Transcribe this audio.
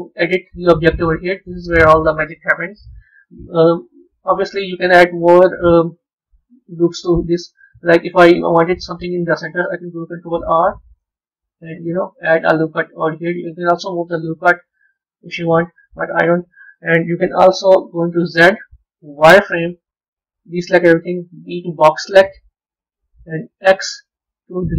edit the objective over here. This is where all the magic happens. Obviously you can add more loops to this. Like if I wanted something in the center, I can do Control R and add a loop cut over here. You can also move the loop cut if you want, but I don't. And you can also go into Z, wireframe, deselect everything, B to box select, and X to